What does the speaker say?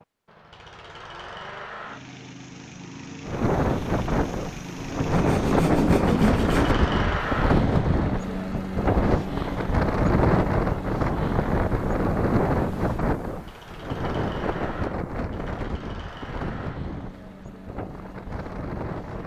(no speech)